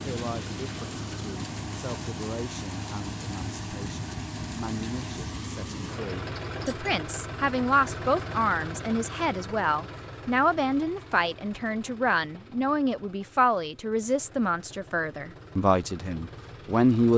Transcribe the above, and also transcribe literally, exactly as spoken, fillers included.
There lies the difference between self-liberation and emancipation, manumission setting free. The prince, having lost both arms and his head as well, now abandoned the fight and turned to run, knowing it would be folly to resist the monster further. Invited him when he was